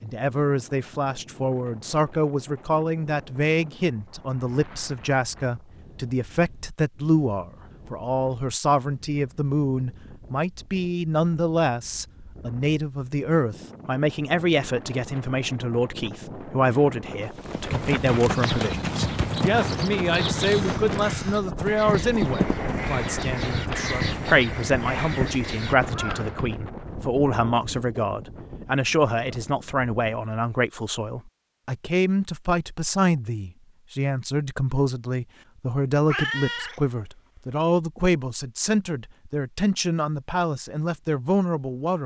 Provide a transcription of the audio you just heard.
And ever as they flashed forward, Sarka was recalling that vague hint on the lips of Jaska to the effect that Luar, for all her sovereignty of the moon, might be, nonetheless, a native of the Earth. I'm making every effort to get information to Lord Keith, who I've ordered here, to complete their water and provisions. If you ask me, I'd say we couldn't last another 3 hours anyway, replied Stanley with a shrug. Pray present my humble duty and gratitude to the Queen, for all her marks of regard, and assure her it is not thrown away on an ungrateful soil. I came to fight beside thee, she answered composedly, though her delicate lips quivered. That all the Quabos had centered their attention on the palace and left their vulnerable water